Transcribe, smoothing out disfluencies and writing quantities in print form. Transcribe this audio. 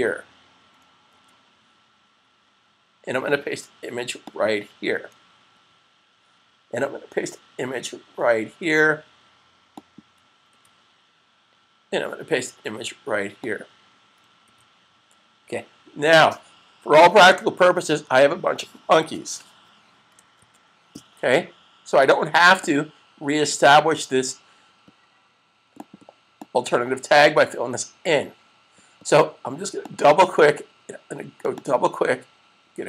here. And I'm going to paste image right here. And I'm going to paste image right here. And I'm going to paste image right here. Okay, now, for all practical purposes, I have a bunch of monkeys. Okay, so I don't have to reestablish this alternative tag by filling this in. So I'm just going to double click. I'm going to go double click.